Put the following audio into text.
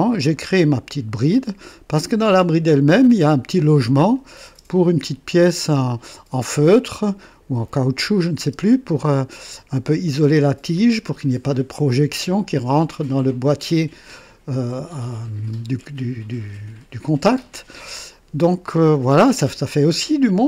J'ai créé ma petite bride parce que dans la bride elle-même, il y a un petit logement pour une petite pièce en feutre ou en caoutchouc, je ne sais plus, pour un peu isoler la tige, pour qu'il n'y ait pas de projection qui rentre dans le boîtier du contact. Donc voilà, ça fait aussi du monde.